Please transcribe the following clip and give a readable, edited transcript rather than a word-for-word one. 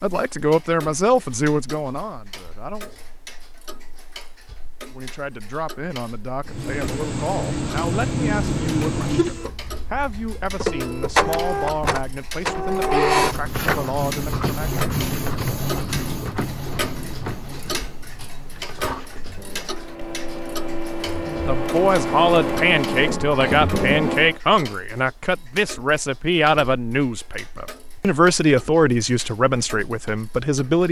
I'd like to go up there myself and see what's going on, but I don't... When he tried to drop in on the dock and pay him a little call. Now let me ask you a question. Have you ever seen a small bar magnet placed within the field of attraction of a large electromagnet? The boys hollered pancakes till they got pancake hungry, and I cut this recipe out of a newspaper. University authorities used to remonstrate with him, but his ability